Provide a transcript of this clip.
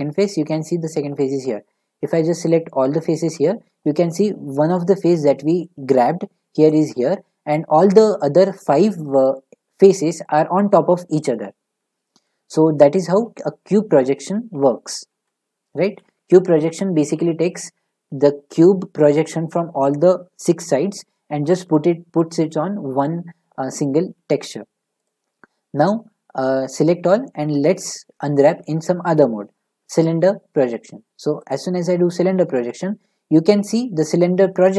face, you can see the second face is here. If I just select all the faces here, you can see one of the face that we grabbed here is here, and all the other 5 faces are on top of each other. So that is how a cube projection works, right? Cube projection basically takes the cube projection from all the 6 sides and just puts it on one single texture. Now select all and let's unwrap in some other mode, cylinder projection. So as soon as I do cylinder projection, you can see the cylinder projection